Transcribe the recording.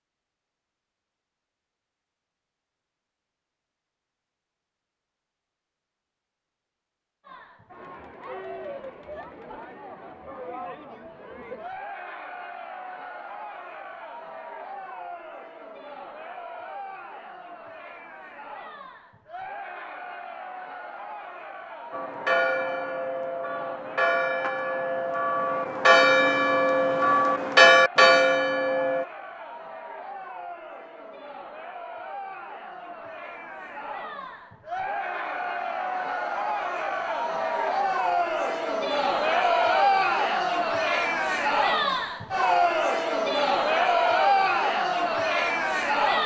(no speech)